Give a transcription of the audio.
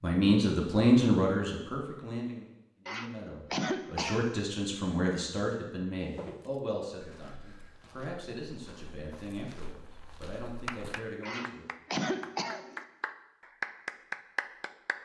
By means of the planes and rudders, a perfect landing in the meadow, a short distance from where the start had been made. Oh well, said the doctor. Perhaps it isn't such a bad thing after all, but I don't think I'd care to go into it.